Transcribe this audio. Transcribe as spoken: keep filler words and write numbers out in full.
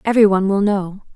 Everyone will know.